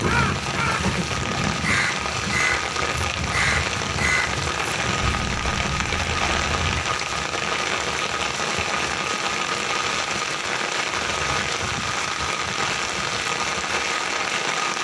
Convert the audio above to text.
(no speech)